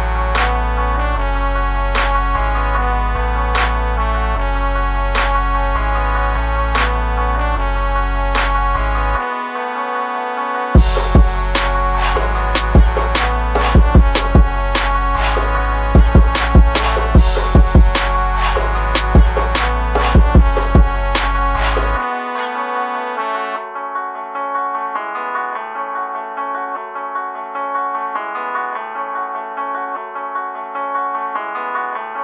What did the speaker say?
(no speech)